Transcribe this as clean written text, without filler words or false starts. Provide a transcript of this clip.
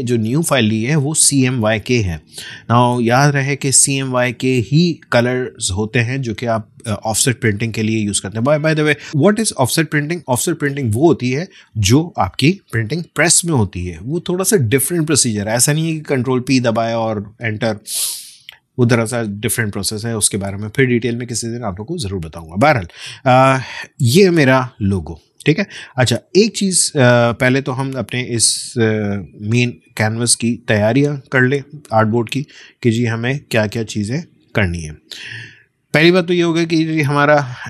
जो new file ली है वो CMYK है। नाउ याद रहे कि CMYK ही कलर्स होते हैं जो कि आप ऑफसेट प्रिंटिंग के लिए यूज़ करते हैं। By the way, what is offset printing? Offset printing वो होती है जो आपकी प्रिंटिंग प्रेस में होती है। वो थोड़ा सा डिफरेंट प्रोसीजर है। ऐसा नहीं है कि Ctrl+P दबाए और एंटर, वो दरअसल डिफरेंट प्रोसेस है। उसके बारे में फिर डिटेल में किसी दिन आप लोग को ज़रूर बताऊंगा। बहरहाल ये मेरा लोगो, ठीक है। अच्छा, एक चीज़ पहले तो हम अपने इस मेन कैनवस की तैयारियां कर लें आर्टबोर्ड की कि जी हमें क्या क्या चीज़ें करनी है। पहली बात तो ये होगा कि जी हमारा